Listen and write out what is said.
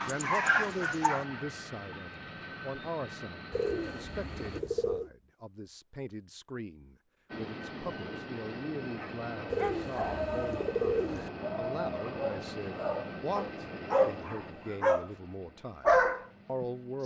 Then what will there be on this side of it, on our side, the spectator's side of this painted screen, with its puppets who are really glad and sorry all the time? Aloud I said, "What?" and hoped of gaining a little more time. Moral world.